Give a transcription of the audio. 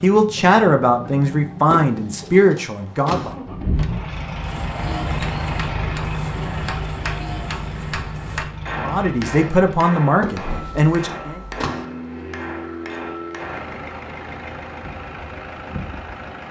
He will chatter about things refined and spiritual and godlike. Commodities they put upon the market, and which